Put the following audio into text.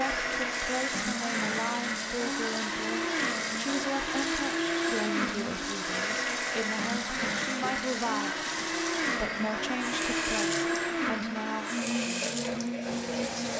walked to the place behind the line, still feeling poor. She was left untouched during these weary 3 days, in the hope that she might revive. But no change took place, and now